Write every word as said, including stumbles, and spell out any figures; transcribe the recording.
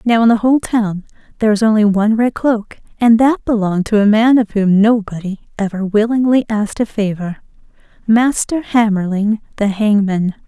Now in the whole town there was only one red cloak, and that belonged to a man of whom nobody ever willingly asked a favor, Master Hammerling the Hangman.